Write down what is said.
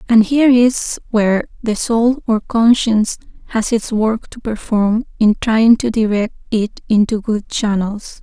And here is where the soul or conscience has its work to perform in trying to direct it into good channels.